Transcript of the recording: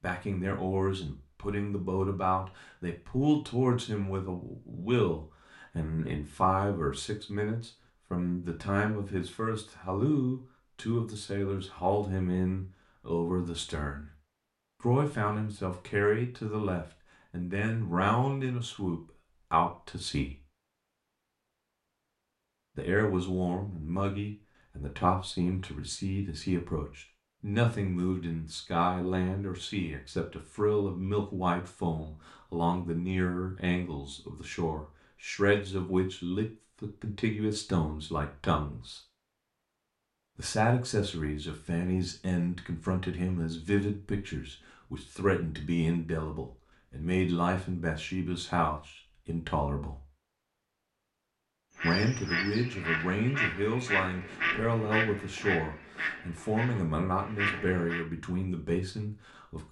backing their oars and putting the boat about. They pulled towards him with a will, and in 5 or 6 minutes from the time of his first halloo, 2 of the sailors hauled him in over the stern. Croy found himself carried to the left, and then round in a swoop out to sea. The air was warm and muggy, and the top seemed to recede as he approached. Nothing moved in sky, land, or sea except a frill of milk-white foam along the nearer angles of the shore, shreds of which licked the contiguous stones like tongues. The sad accessories of Fanny's End confronted him as vivid pictures which threatened to be indelible, and made life in Bathsheba's house intolerable. Ran to the ridge of a range of hills lying parallel with the shore, and forming a monotonous barrier between the basin of